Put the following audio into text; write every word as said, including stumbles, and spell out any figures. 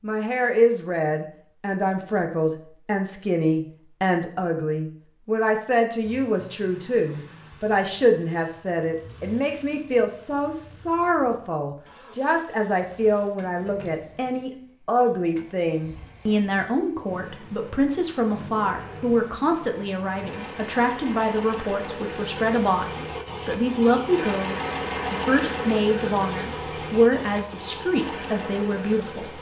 My hair is red, and I'm freckled, and skinny, and ugly. What I said to you was true, too, but I shouldn't have said it. It makes me feel so sorrowful, just as I feel when I look at any ugly thing. In their own court, but princes from afar, who were constantly arriving, attracted by the reports which were spread abroad, that these lovely girls, the first maids of honor, were as discreet as they were beautiful.